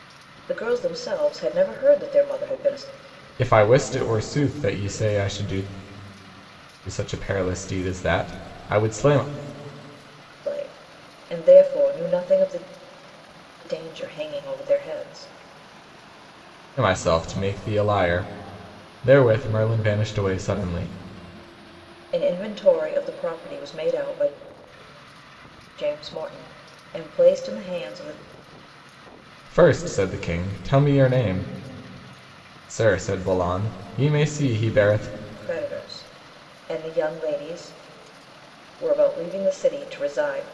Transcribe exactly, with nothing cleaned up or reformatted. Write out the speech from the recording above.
The girls themselves had never heard that their mother had been a... If I wist it were sooth that ye say I should do such a perilous deed as that, I would slay him. And therefore knew nothing of the danger hanging over their heads. I myself to make thee a liar. Therewith Merlin vanished away suddenly. An inventory of the property was made out by James Morton, and placed in the hands of the... First, said the king, tell me your name. Sir, said Balan, ye may see he beareth creditors, and the young ladies were about leaving the city to reside